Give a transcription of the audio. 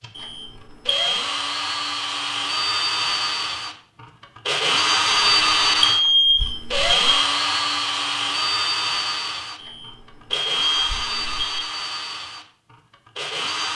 (no speech)